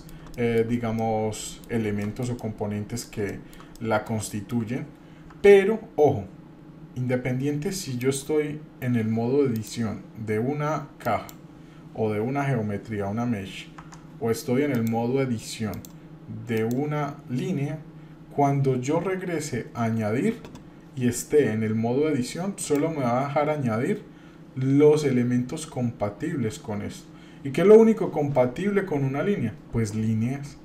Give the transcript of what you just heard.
digamos, elementos o componentes que la constituyen. Pero, ojo, independiente si yo estoy en el modo de edición de una caja o de una geometría, una mesh, o estoy en el modo de edición de una línea, cuando yo regrese a añadir y esté en el modo de edición, solo me va a dejar añadir los elementos compatibles con esto. ¿Y qué es lo único compatible con una línea? Pues líneas.